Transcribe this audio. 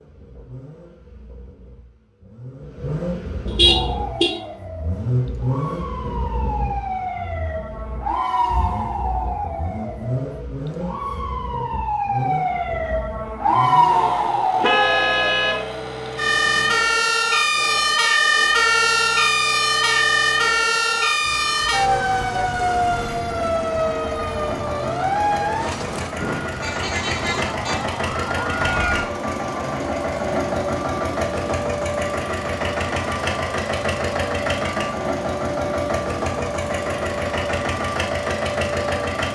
(no speech)